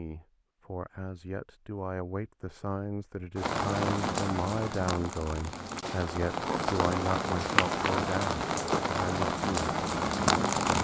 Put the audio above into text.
me, for as yet do I await the signs that it is time for my downgoing. As yet do I not myself go down, but I look to you.